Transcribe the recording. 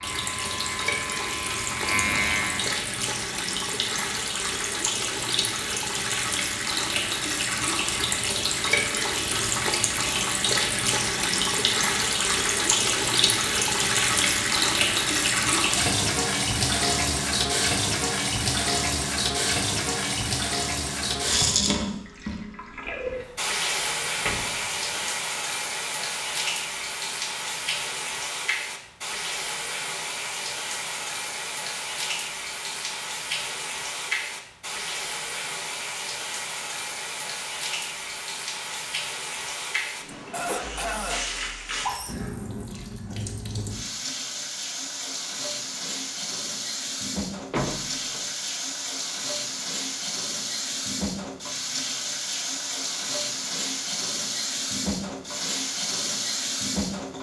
(no speech)